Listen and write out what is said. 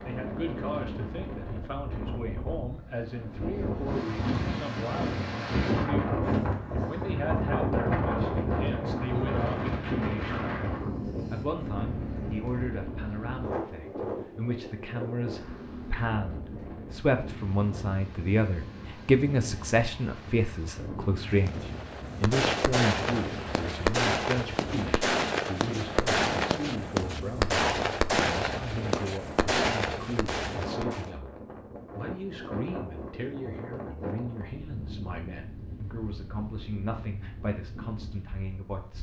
They had good cause to think that he found his way home, as in 3 or 4 weeks some wild ones came near. When they had had their feast in tents, they went off into nature. At one time, he ordered a panorama effect in which the cameras panned, swept from one side to the other, giving a succession of faces at close range. In this strange view, there was a young French priest who rode his horse with 2 little brown boys, and they saw him go up to some crew and say to them, "Why do you scream and tear your hair and wring your hands, my men?" The girl was accomplishing nothing by this constant hanging about the